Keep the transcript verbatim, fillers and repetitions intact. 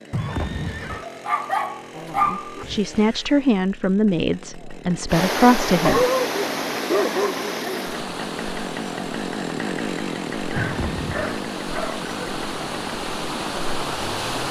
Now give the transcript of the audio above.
She snatched her hand from the maid's and sped across to him.